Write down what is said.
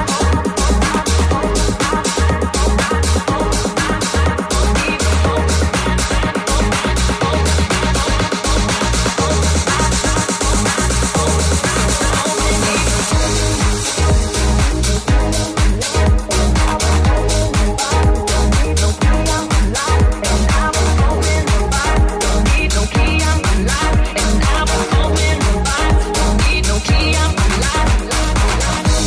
(no speech)